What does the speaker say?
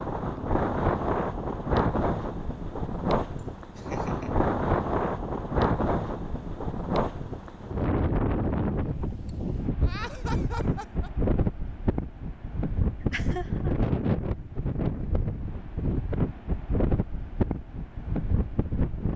(no speech)